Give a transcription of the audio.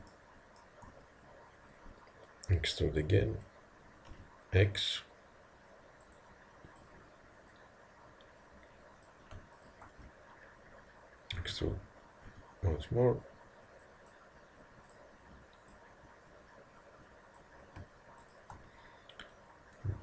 extrude again, X, extrude once more,